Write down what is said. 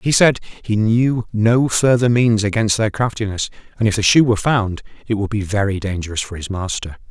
He said he knew no further means against their craftiness, and if the shoe were found, it would be very dangerous for his master.